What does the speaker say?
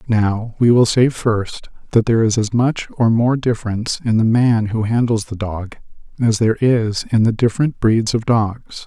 Now, we will say first that there is as much or more difference in the man who handles the dog as there is in the different breeds of dogs.